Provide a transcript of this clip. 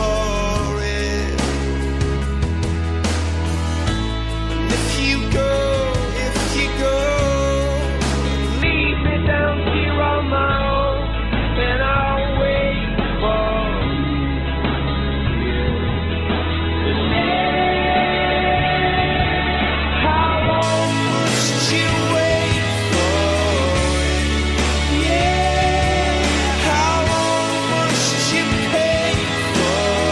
(no speech)